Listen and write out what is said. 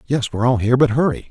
Yes, we're all here, but hurry.